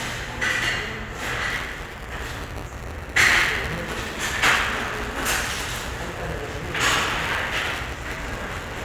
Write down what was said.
(no speech)